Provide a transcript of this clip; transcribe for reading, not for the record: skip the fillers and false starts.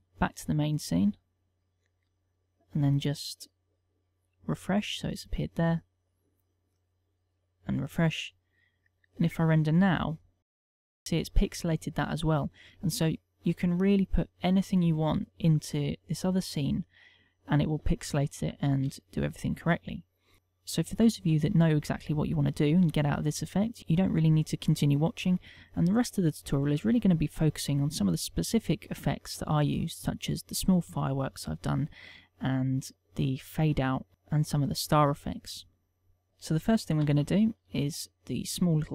back to the main scene, and then just refresh, so it's appeared there, and refresh, and if I render now, see it's pixelated that as well, and so you can really put anything you want into this other scene and it will pixelate it and do everything correctly. So for those of you that know exactly what you want to do and get out of this effect, you don't really need to continue watching, and the rest of the tutorial is really going to be focusing on some of the specific effects that I use, such as the small fireworks I've done and the fade out and some of the star effects. So the first thing we're going to do is the small little